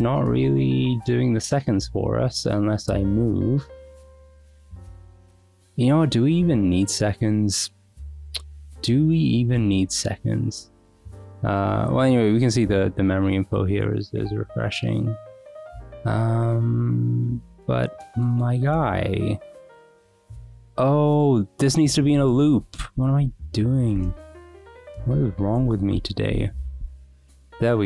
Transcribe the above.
not really doing the seconds for us unless I move. You know, do we even need seconds? Do we even need seconds? Well, anyway, we can see the memory info here is refreshing. But my guy... Oh, this needs to be in a loop. What am I doing? What is wrong with me today? There we